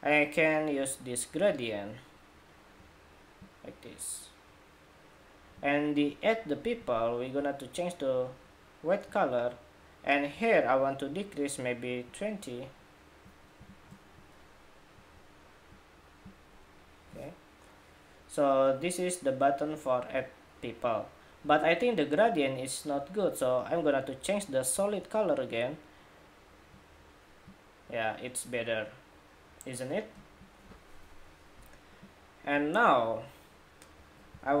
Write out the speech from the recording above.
I can use this gradient like this. And at the people, we're gonna to change to white color, and here I want to decrease maybe 20. Okay, so this is the button for add people, but I think the gradient is not good, so I'm gonna to change the solid color again. Yeah, it's better, isn't it? And now